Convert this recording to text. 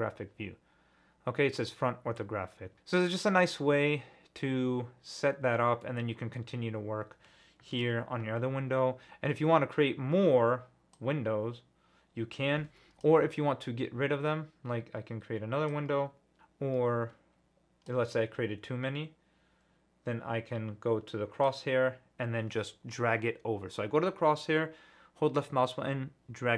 orthographic view. Okay, it says front orthographic. So it's just a nice way to set that up, and then you can continue to work here on your other window. And if you want to create more windows, you can. Or if you want to get rid of them, like I can create another window, or let's say I created too many, then I can go to the crosshair and then just drag it over. So I go to the crosshair, hold left mouse button, drag